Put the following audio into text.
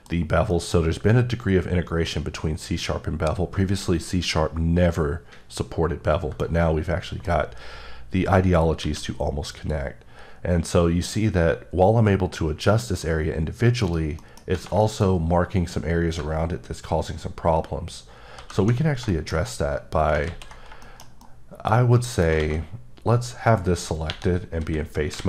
the bevel. So there's been a degree of integration between C# and bevel. Previously, C# never supported bevel, but now we've actually got the ideologies to almost connect. And so you see that while I'm able to adjust this area individually, it's also marking some areas around it that's causing some problems. So we can actually address that by, I would say, let's have this selected and be in face mode.